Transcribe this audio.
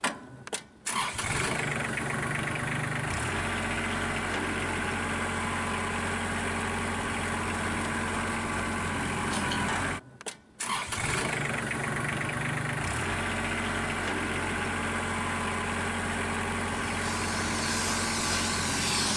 (no speech)